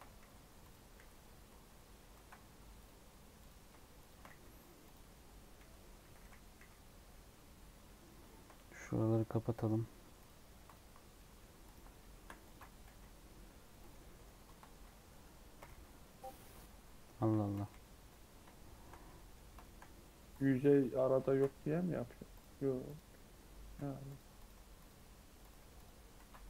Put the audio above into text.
Şuraları kapatalım. Allah Allah. Yüzey arada yok diye mi yapıyor? Yok. Yani.